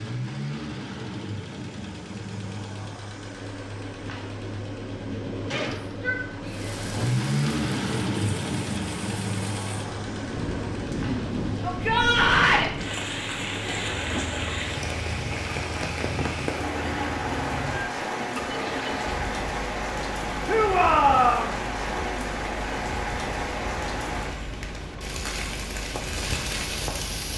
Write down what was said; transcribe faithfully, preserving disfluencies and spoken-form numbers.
(no speech)